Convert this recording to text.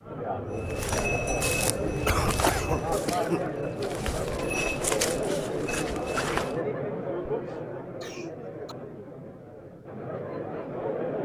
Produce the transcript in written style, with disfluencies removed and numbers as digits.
(no speech)